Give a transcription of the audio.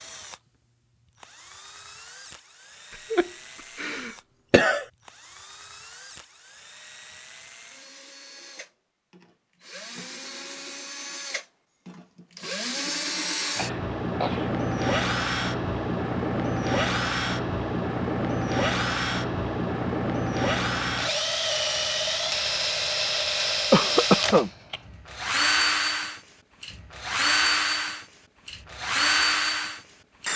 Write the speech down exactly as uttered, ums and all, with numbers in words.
(no speech)